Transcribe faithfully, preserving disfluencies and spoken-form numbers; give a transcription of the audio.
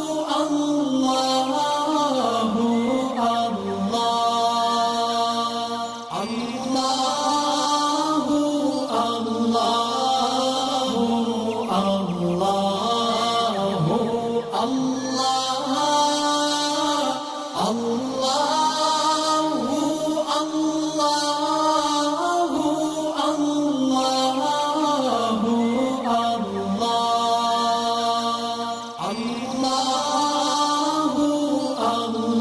(no speech)